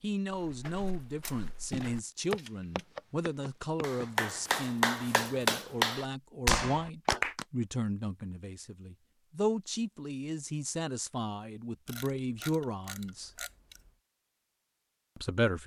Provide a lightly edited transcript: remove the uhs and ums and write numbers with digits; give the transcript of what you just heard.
He knows no difference in his children, whether the color of their skin be red or black or white, returned Duncan evasively, though chiefly is he satisfied with the brave Hurons. It's a better